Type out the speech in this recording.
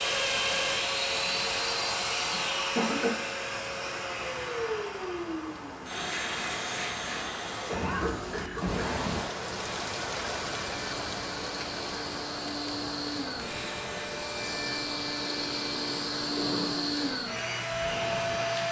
(no speech)